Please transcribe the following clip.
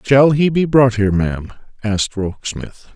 "Shall he be brought here, ma'am?" asked Rokesmith.